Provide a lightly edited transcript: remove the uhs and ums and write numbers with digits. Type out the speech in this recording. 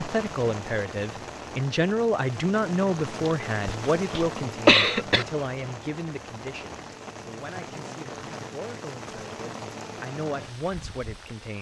Hypothetical imperative. In general, I do not know beforehand what it will contain until I am given the condition. So when I conceive a categorical imperative, I know at once what it contains.